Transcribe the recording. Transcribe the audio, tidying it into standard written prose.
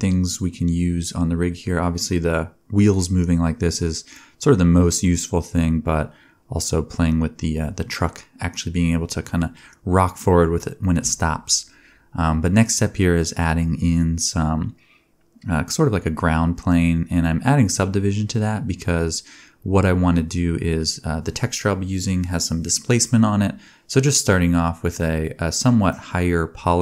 things we can use on the rig here. Obviously the wheels moving like this is sort of the most useful thing, but also playing with the truck actually being able to kind of rock forward with it when it stops. But next step here is adding in some sort of like a ground plane, and I'm adding subdivision to that because what I want to do is the texture I'll be using has some displacement on it. So just starting off with a somewhat higher poly